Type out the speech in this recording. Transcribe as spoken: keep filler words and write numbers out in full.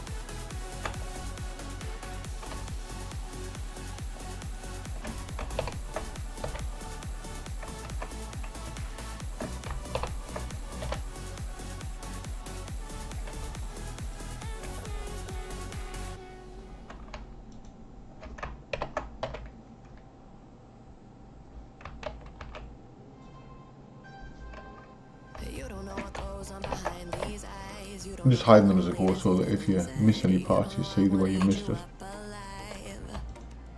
I'm just hiding them as a goal so that if you miss any parts, you see the way you missed it.